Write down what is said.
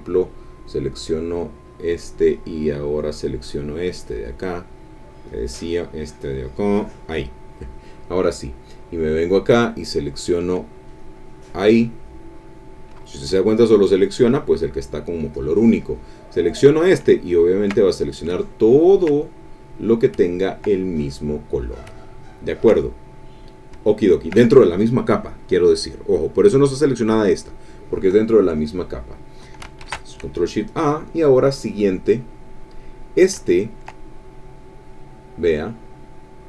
ejemplo, selecciono este y ahora selecciono este de acá. Decía este de acá. Ahí. Ahora sí. Y me vengo acá y selecciono ahí. Si usted se da cuenta, solo selecciona pues el que está como color único. Selecciono este y obviamente va a seleccionar todo lo que tenga el mismo color. ¿De acuerdo? Okidoki. Dentro de la misma capa, quiero decir. Ojo, por eso no está seleccionada esta, porque es dentro de la misma capa. Control Shift A y ahora siguiente. Vea,